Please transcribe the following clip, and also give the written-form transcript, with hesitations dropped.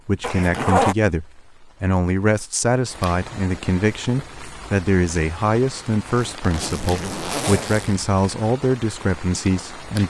which connect them together, and only rest satisfied in the conviction that there is a highest and first principle which reconciles all their discrepancies and